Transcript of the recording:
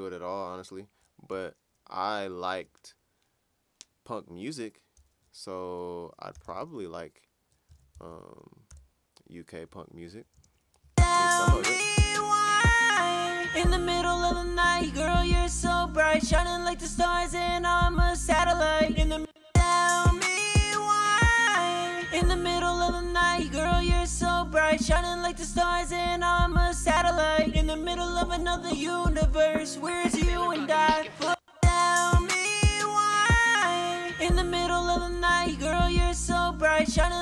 it at all, honestly. But I liked punk music, so I'd probably like UK punk music. Some of it. In the middle of the night, girl, you're so bright, shining like the stars, and I'm a satellite. Tell me why. In the middle of the night, girl, you're so bright, shining like the stars, and I'm a satellite. In the middle of another universe, where's you and I? Tell me why. In the middle of the night, girl, you're so bright, shining.